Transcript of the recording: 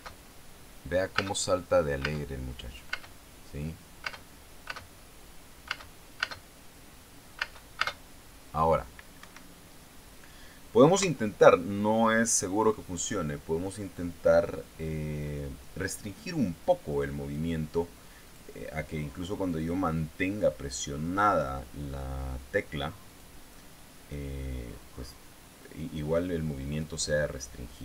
Vea cómo salta de alegre el muchacho, ¿sí? Ahora, podemos intentar, no es seguro que funcione, podemos intentar restringir un poco el movimiento a que incluso cuando yo mantenga presionada la tecla, pues igual el movimiento sea restringido.